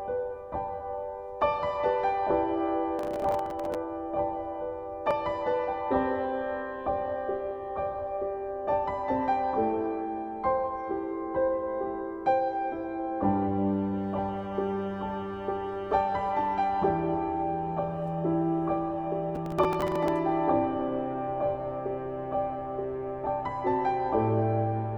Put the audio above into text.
(no speech)